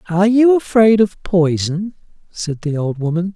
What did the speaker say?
"Are you afraid of poison?" said the old woman.